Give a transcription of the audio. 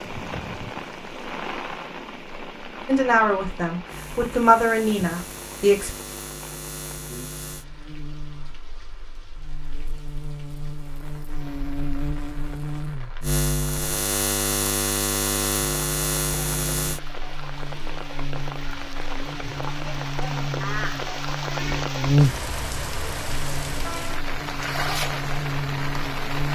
Spend an hour with them, with the mother and Nina.